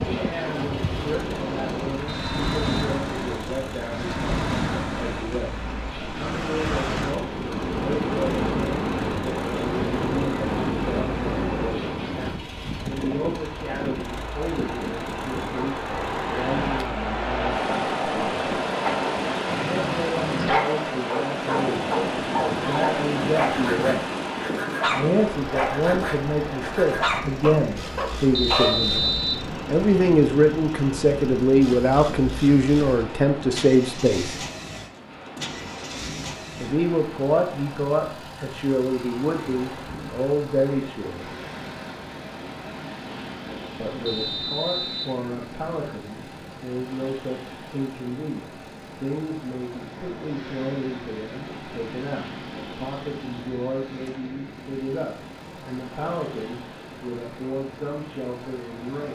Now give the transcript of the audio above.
One can make mistakes. Again, everything is written consecutively without confusion or attempt to save space. If he were caught, but surely he would be, oh, very surely. But with a tart or a paladin, there is no such inconvenience. Things may be quickly thrown into them, taken out. Pockets and drawers may be fitted up, and the paladin would afford some shelter in the rain.